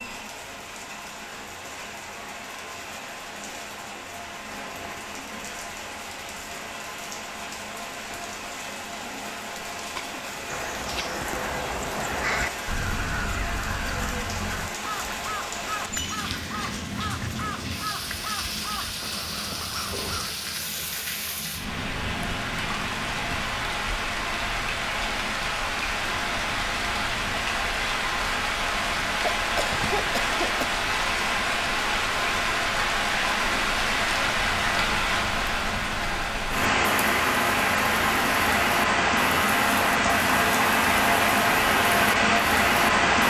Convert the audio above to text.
(no speech)